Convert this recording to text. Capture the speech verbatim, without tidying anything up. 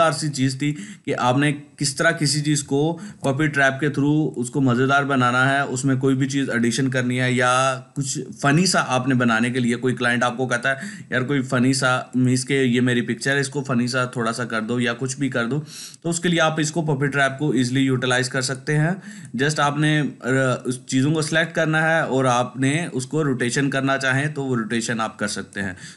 सी चीज़ थी कि आपने किस तरह किसी चीज़ को कॉपी ट्रैप के थ्रू उसको मज़ेदार बनाना है, उसमें कोई भी चीज़ एडिशन करनी है या कुछ फ़नी सा आपने बनाने के लिए, कोई क्लाइंट आपको कहता है यार कोई फ़नी सा मीन्स के ये मेरी पिक्चर है इसको फ़नी सा थोड़ा सा कर दो या कुछ भी कर दो, तो उसके लिए आप इसको कॉपी ट्रैप को ईजिली यूटिलाइज़ कर सकते हैं। जस्ट आपने उस चीज़ों को सिलेक्ट करना है और आपने उसको रोटेशन करना चाहें तो वो रोटेशन आप कर सकते हैं।